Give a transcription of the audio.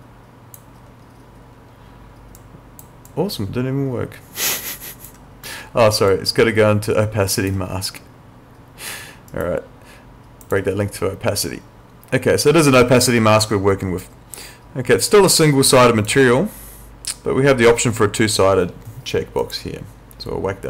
Awesome, it didn't even work. Oh, sorry, it's got to go into opacity mask. Alright, break that link to opacity. Okay, so it is an opacity mask we're working with. Okay, it's still a single-sided material, but we have the option for a two-sided checkbox here. So we'll whack that